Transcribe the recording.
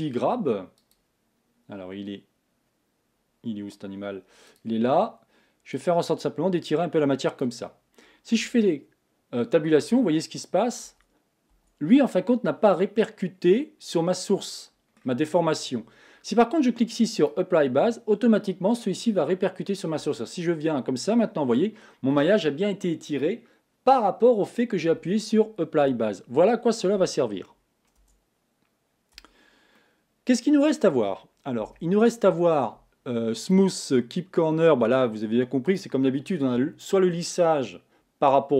grab. Alors il est où cet animal? Il est là. Je vais faire en sorte simplement d'étirer un peu la matière comme ça. Si je fais des tabulations, vous voyez ce qui se passe. Lui, en fin de compte, n'a pas répercuté sur ma source, ma déformation. Si par contre je clique ici sur Apply Base, automatiquement celui-ci va répercuter sur ma source. Alors, si je viens comme ça, maintenant, vous voyez, mon maillage a bien été étiré par rapport au fait que j'ai appuyé sur Apply Base. Voilà à quoi cela va servir. Qu'est-ce qu'il nous reste à voir? Alors, il nous reste à voir Smooth Keep Corner. Bah là, vous avez bien compris, c'est comme d'habitude, on a soit le lissage par rapport